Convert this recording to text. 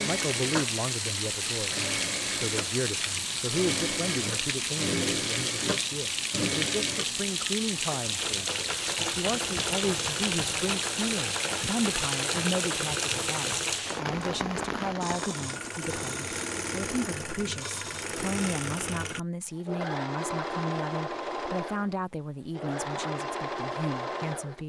Michael believed longer than the other boy, so they jeered at him. So he was just wondering when Peter came to the end of the first year. It was just the spring cleaning time, he answered. He wants me always to do his spring cleaning. Tom the pilot was nobly connected with us. Our ambition is to Carlisle to North, he declared. Looking for Lucretius, telling me I must not come this evening and I must not come the other, but I found out they were the evenings when she was expecting him, handsome Felix.